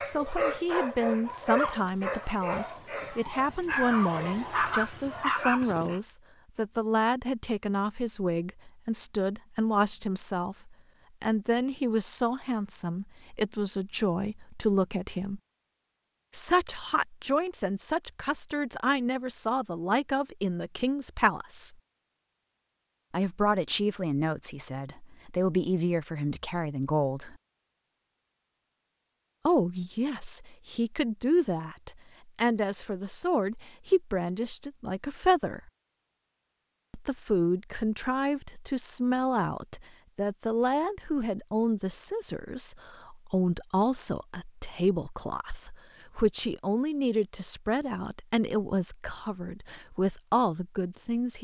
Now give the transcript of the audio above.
So when he had been some time at the palace, it happened one morning, just as the sun rose, that the lad had taken off his wig and stood and washed himself, and then he was so handsome it was a joy to look at him. "Such hot joints and such custards I never saw the like of in the king's palace." "I have brought it chiefly in notes," he said. "They will be easier for him to carry than gold." Oh, yes, he could do that, and as for the sword, he brandished it like a feather. But the food contrived to smell out that the lad who had owned the scissors owned also a tablecloth, which he only needed to spread out, and it was covered with all the good things